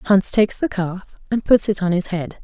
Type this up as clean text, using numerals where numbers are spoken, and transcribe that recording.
Hans takes the calf and puts it on his head.